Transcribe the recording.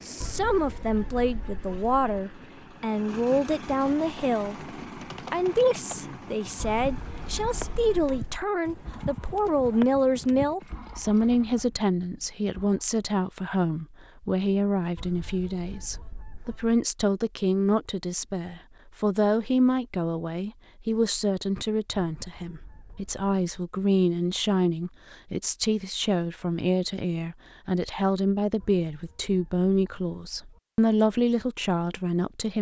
Some of them played with the water and rolled it down the hill. "And this," they said, "shall speedily turn the poor old miller's mill." Summoning his attendants, he at once set out for home, where he arrived in a few days. The Prince told the King not to despair, for though he might go away, he was certain to return to him. Its eyes were green and shining, its teeth showed from ear to ear, and it held him by the beard with 2 bony claws. And the lovely little child ran up to him